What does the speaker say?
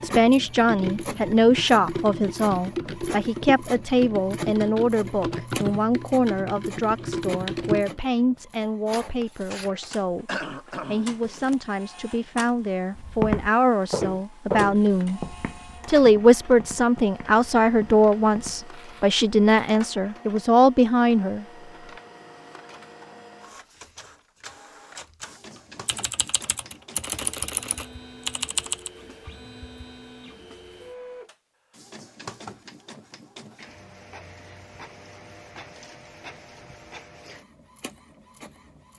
Spanish Johnny had no shop of his own, but he kept a table and an order book in one corner of the drugstore where paints and wallpaper were sold, and he was sometimes to be found there for an hour or so about noon. Tilly whispered something outside her door once, but she did not answer. It was all behind her.